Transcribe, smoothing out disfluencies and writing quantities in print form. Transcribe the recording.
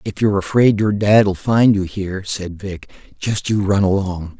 "If you're afraid your dad'll find you here," said Vic, "just you run along."